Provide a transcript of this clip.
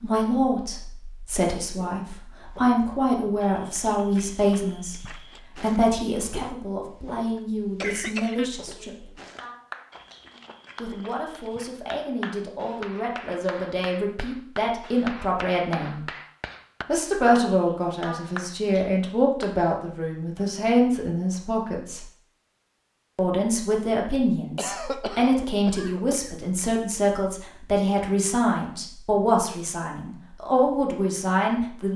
"My lord," said his wife, "I am quite aware of Saoui's baseness, and that he is capable of playing you this malicious trick." With what a force of agony did all the revelers of the day repeat that inappropriate name. Mr. Butterwell got out of his chair and walked about the room with his hands in his pockets, in accordance with their opinions, and it came to be whispered in certain circles that he had resigned, or was resigning, or would resign the